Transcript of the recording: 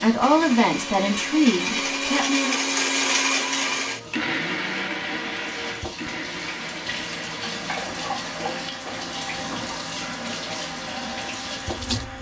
and all events that intrigued kept me...